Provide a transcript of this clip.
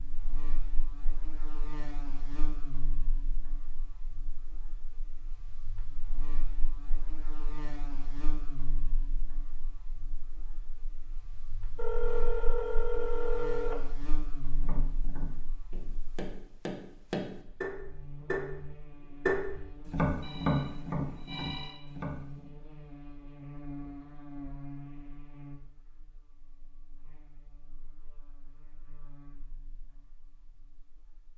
(no speech)